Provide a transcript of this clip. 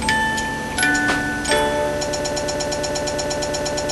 (no speech)